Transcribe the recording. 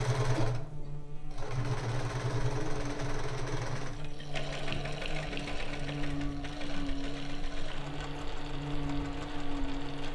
(no speech)